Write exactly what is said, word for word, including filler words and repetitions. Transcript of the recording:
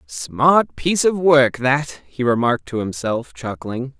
Smart piece of work, that, he remarked to himself, chuckling.